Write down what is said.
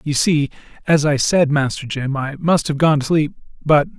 You see, as I said, Master Jim, I must have gone to sleep, but